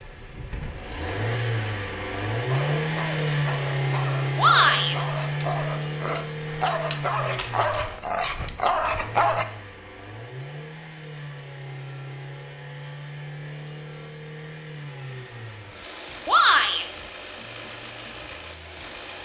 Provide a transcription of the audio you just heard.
(no speech)